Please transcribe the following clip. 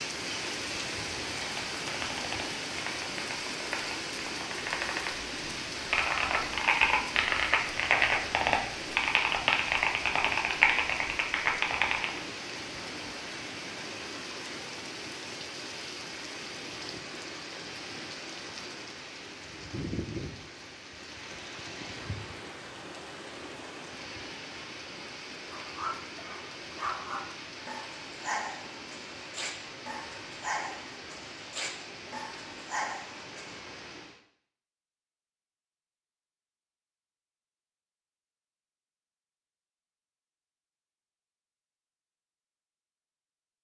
(no speech)